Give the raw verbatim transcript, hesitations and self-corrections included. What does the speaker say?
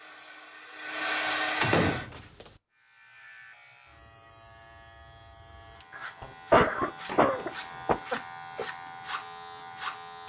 (no speech)